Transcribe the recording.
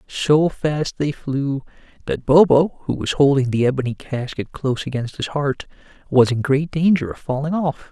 So fast they flew that Bobo, who was holding the ebony casket close against his heart, was in great danger of falling off.